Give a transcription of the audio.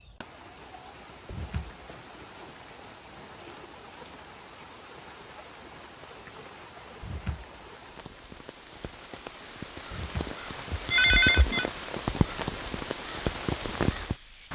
(no speech)